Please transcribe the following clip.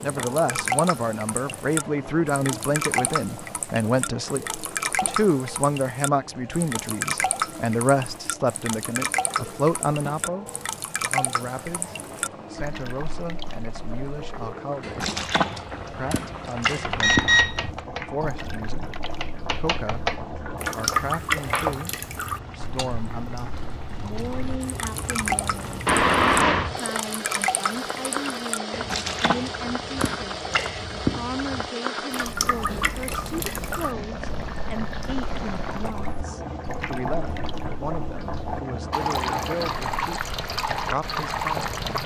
Nevertheless, one of our number bravely threw down his blanket within and went to sleep. 2 swung their hammocks between the trees, and the rest slept in the canoe. Afloat on the Napo, on the rapids, Santa Rosa and its mulish alcalde, Pratt undisciplined, forest music, Coca, our crafting crew, storm on the Napo. Morning after morning, signs of untidy weeds in empty spaces. The farmer gave him an order for suit of clothes and paid him wants. After we left, one of them, who was literally filled with sheep, dropped his collar